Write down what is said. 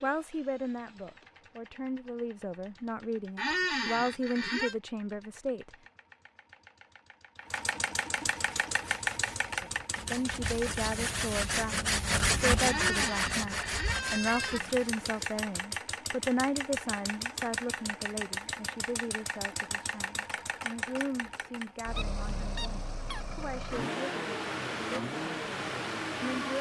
Whiles he read in that book, or turned the leaves over, not reading it, whiles he went into the chamber of estate. Then she bade gather sword Grapnel, for a bed for the Black Knight, and Ralph bestirred himself therein. But the Knight of the Sun sat looking at the lady, as she busied herself with his charms, and gloom seemed gathering on her again. Why she had